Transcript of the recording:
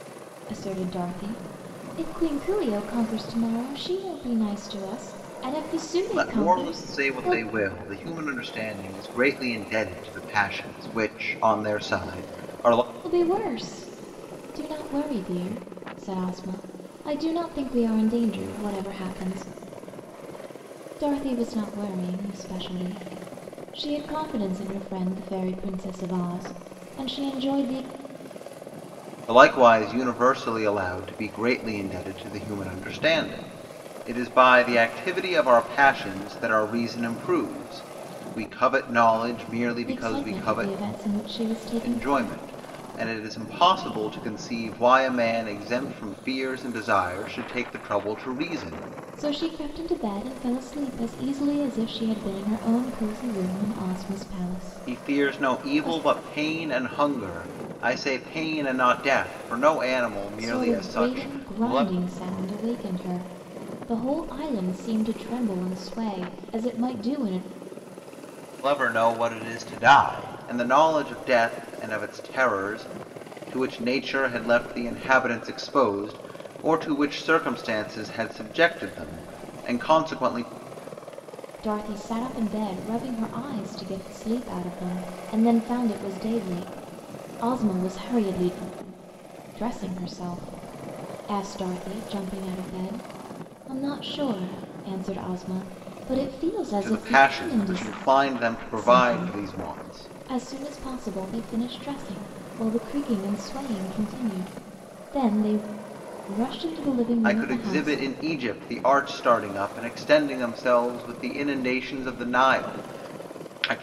asserted Dorothy. If Queen Coolio conquers tomorrow, she won't be nice to us. And if Vesuvius Let moralists say what they will, the human understanding is greatly indebted to the passions, which, on their side, are... will be worse. Do not worry, dear, said Ozma. I do not think we are in danger, whatever happens. Dorothy was not worrying, especially. She had confidence in her friend, the Fairy Princess of Oz, and she enjoyed the... likewise universally allowed to be greatly indebted to the human understanding. It is by the activity of our passions that our reason improves. We covet knowledge merely because we covet enjoyment, and it is impossible to conceive why a man exempt from fears and desires should take the trouble to reason. So she crept into bed and fell asleep as easily as if she had been in her own cozy room in Ozma's palace. He fears no evil but pain and hunger. I say pain and not death, for no animal merely as such... A grinding sound awakened her. The whole island seemed to tremble and sway, as it might do in a... Never know what it is to die, and the knowledge of death and of its terrors, to which nature had left the inhabitants exposed, or to which circumstances had subjected them, and consequently... Dorothy sat up in bed, rubbing her eyes to get the sleep out of them, and then found it was daybreak. Ozma was hurriedly dressing herself. Asked Dorothy, jumping out of bed. I'm not sure, answered Ozma, but it feels as if the passions which inclined them to provide for these wants. As soon as possible they finished dressing, while the creaking and swaying continued. Then they rushed into the living room. I could exhibit in Egypt the arts starting up and extending themselves with the inundations of the Nile.